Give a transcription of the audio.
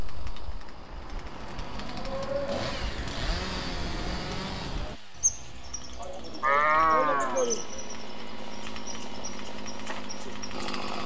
(no speech)